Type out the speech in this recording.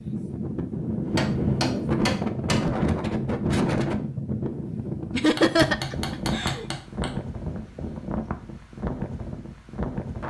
(no speech)